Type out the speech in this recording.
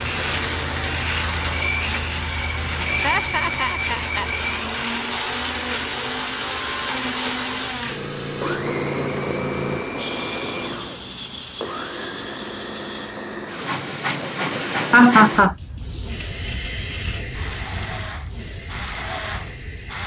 (no speech)